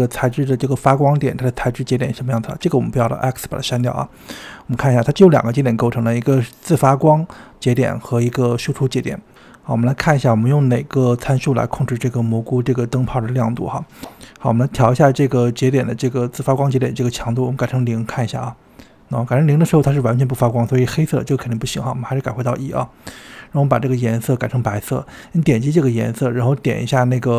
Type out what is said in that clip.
材质的这个发光点，它的材质节点什么样子？这个我们不要了 ，X 把它删掉啊。我们看一下，它就2个节点构成了，一个自发光节点和一个输出节点。好，我们来看一下，我们用哪个参数来控制这个蘑菇这个灯泡的亮度哈？好，我们来调一下这个节点的这个自发光节点这个强度，我们改成0，看一下啊。改成0的时候，它是完全不发光，所以黑色这个肯定不行哈，我们还是改回到1啊。然后我们把这个颜色改成白色，你点击这个颜色，然后点一下那个